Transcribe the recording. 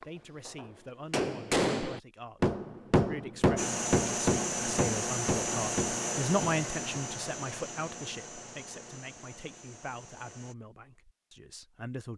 Made to receive, though underwater poetic art, rude expression, sailor's underwater art. It is not my intention to set my foot out of the ship, except to make my take-leave bow to Admiral Milbank. And little